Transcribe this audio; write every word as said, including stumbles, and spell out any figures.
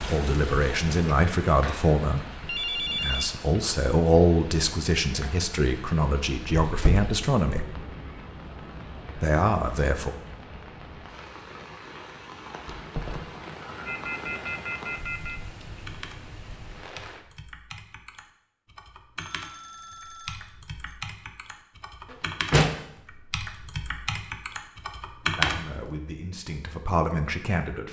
All deliberations in life regard the former, as also all disquisitions in history, chronology, geography, and astronomy. They are, therefore, with the instinct of a parliamentary candidate